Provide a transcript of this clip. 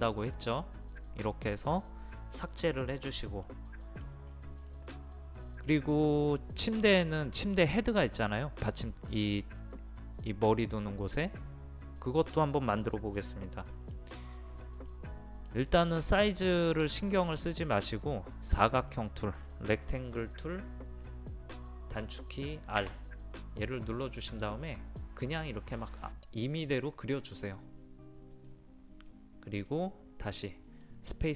있다고 했죠. 이렇게 해서 삭제를 해주시고, 그리고 침대에는 침대 헤드가 있잖아요. 받침 이 머리 두는 곳에, 그것도 한번 만들어 보겠습니다. 일단은 사이즈를 신경을 쓰지 마시고 사각형 툴, 렉탱글 툴, 단축키 R 얘를 눌러 주신 다음에 그냥 이렇게 막 임의대로 그려주세요. 그리고 다시 스페이스